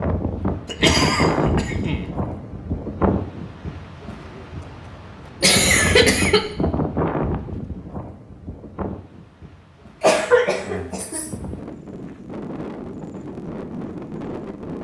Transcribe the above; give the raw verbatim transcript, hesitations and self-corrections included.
(no speech)